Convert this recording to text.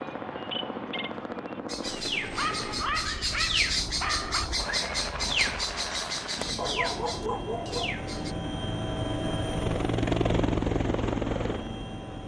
(no speech)